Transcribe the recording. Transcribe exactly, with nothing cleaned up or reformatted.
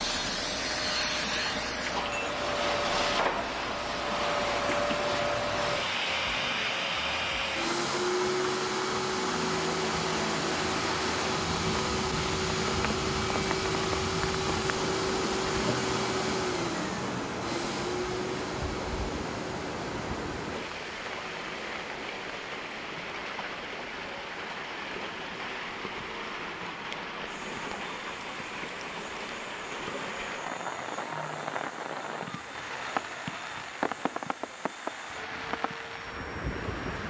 (no speech)